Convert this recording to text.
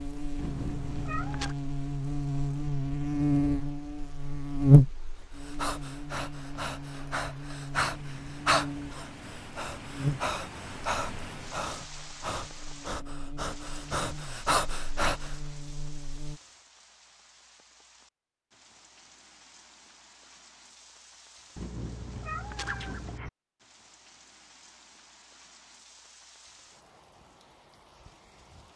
(no speech)